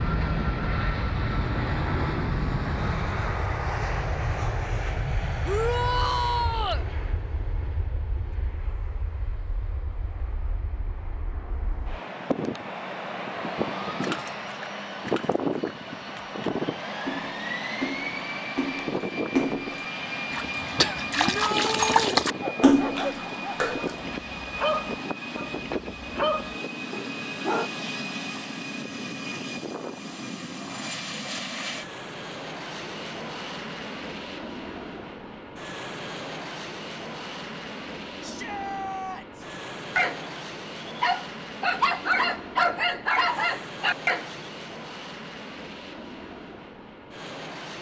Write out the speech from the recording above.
(no speech)